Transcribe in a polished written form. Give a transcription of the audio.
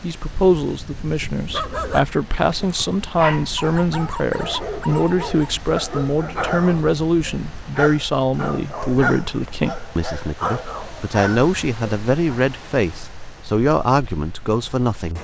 these proposals the commissioners, after passing some time in sermons and prayers, in order to express the more determined resolution, very solemnly delivered to the king. Mrs. Nickleby, but I know she had a very red face, so your argument goes for nothing.